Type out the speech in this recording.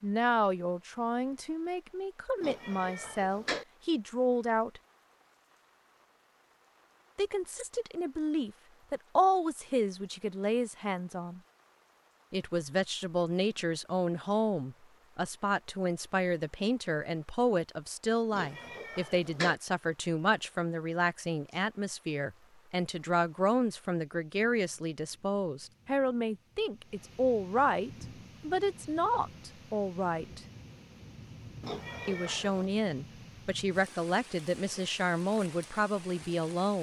Now you're trying to make me commit myself, he drawled out. They consisted in a belief that all was his which he could lay his hands on. It was vegetable nature's own home, a spot to inspire the painter and poet of still life, if they did not suffer too much from the relaxing atmosphere, and to draw groans from the gregariously disposed. Harold may think it's all right, but it's not all right. He was shown in, but she recollected that Mrs. Charmone would probably be alone.